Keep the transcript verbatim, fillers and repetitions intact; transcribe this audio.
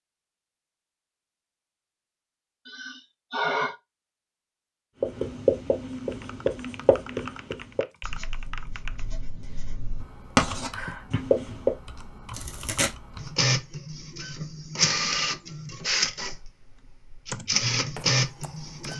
(no speech)